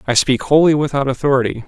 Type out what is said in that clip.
I speak wholly without authority.